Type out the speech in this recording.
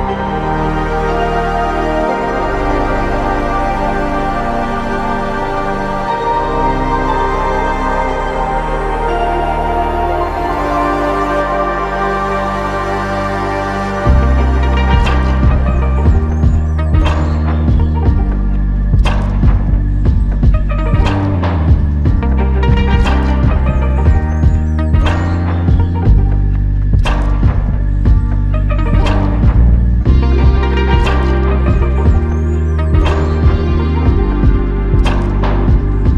(no speech)